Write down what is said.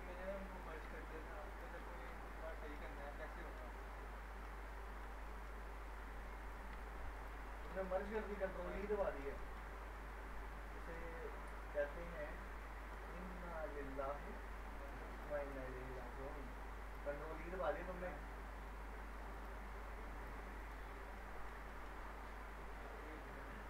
मैंने उनको मर्ज कर दिया था, तो जब कोई बात सही करना है कैसे होगा? हमने मर्ज कर दी, कंट्रोल ही दबा दी है। इसे कहते हैं इन्ना लिल्लाहि व इन्ना इलैहि राजिऊन। कंट्रोल ही दबा दी तुमने।